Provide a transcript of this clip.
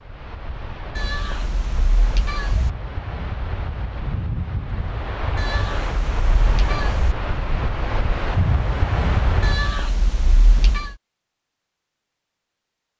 (no speech)